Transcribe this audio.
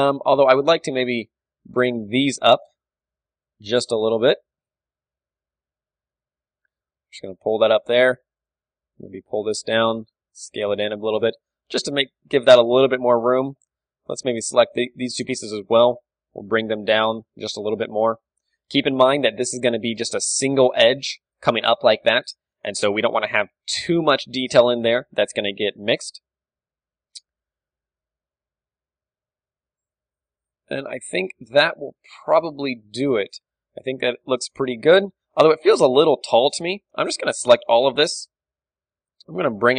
Although I would like to maybe bring these up just a little bit. Just going to pull that up there. Maybe pull this down, scale it in a little bit, just to give that a little bit more room. Let's maybe select these two pieces as well. We'll bring them down just a little bit more. Keep in mind that this is going to be just a single edge coming up like that, and so we don't want to have too much detail in there. That's going to get mixed. And I think that will probably do it. I think that looks pretty good, although it feels a little tall to me. I'm just going to select all of this. I'm going to bring